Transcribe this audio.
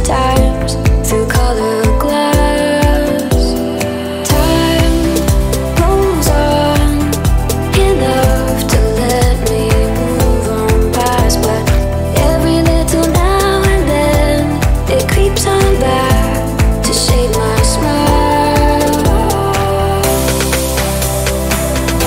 times through colored glass. Time rolls on enough to let me move on past, but every little now and then it creeps on back to shade my smile.